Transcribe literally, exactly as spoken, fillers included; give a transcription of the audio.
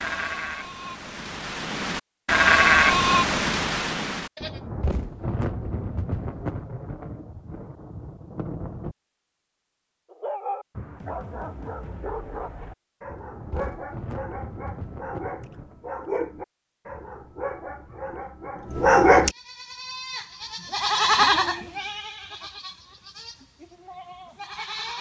(no speech)